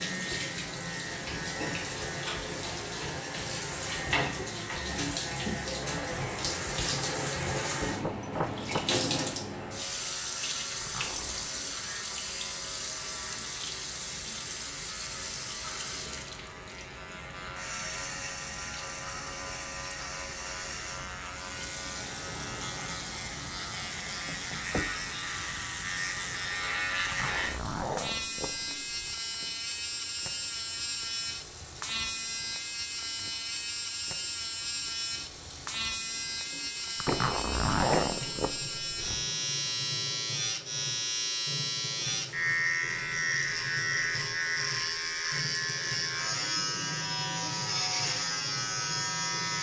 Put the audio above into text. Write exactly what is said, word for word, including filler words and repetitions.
(no speech)